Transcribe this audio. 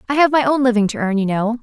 I have my own living to earn, you know.